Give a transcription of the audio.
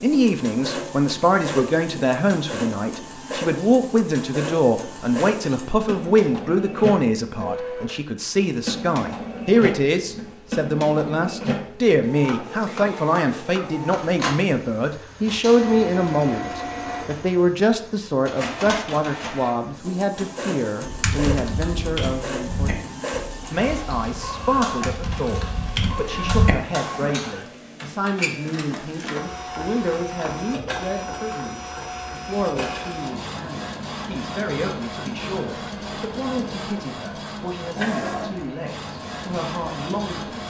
In the evenings, when the spiders were going to their homes for the night, she would walk with them to the door and wait till a puff of wind blew the corn ears apart and she could see the sky. "Here it is," said the mole at last. "Dear me, how thankful I am fate did not make me a bird." He showed me in a moment that they were just the sort of freshwater swabs we had to fear in the adventure of importance. Maya's eyes sparkled at the thought, but she shook her head bravely. The sign was newly painted, the windows had neat red curtains, the floor was clean and shining. "She's very ugly, to be sure, but one ought to pity her, for she has only 2 legs." To her heart longed